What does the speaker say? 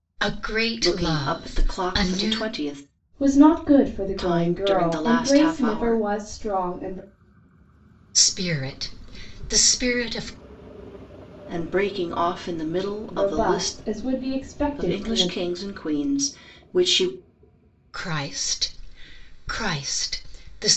A great looking love, up at the clock for the 20th, was not good for the growing girl, during the last half hour. Grace never was strong and spirit, the spirit of, and breaking off in the middle of the list as would be expected of English kings and queens, which she Christ, the